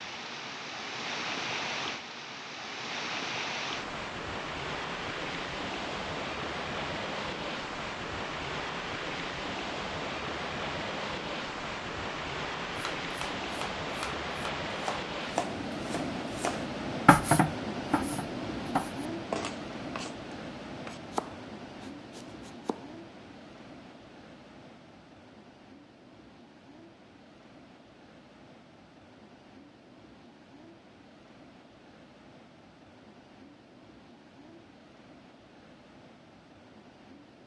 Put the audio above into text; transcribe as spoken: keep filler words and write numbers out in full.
(no speech)